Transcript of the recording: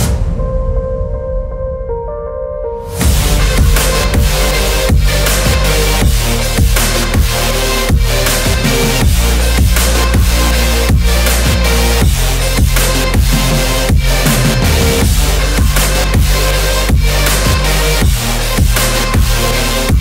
(no speech)